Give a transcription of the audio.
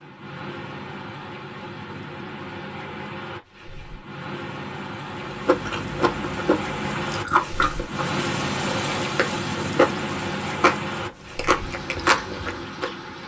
(no speech)